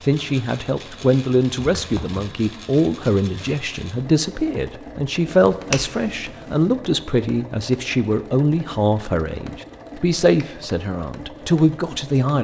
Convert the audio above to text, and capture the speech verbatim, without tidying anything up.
Since she had helped Gwendolyn to rescue the monkey, all her indigestion had disappeared, and she felt as fresh and looked as pretty as if she were only half her age. "Be safe," said her aunt, "till we've got to the island.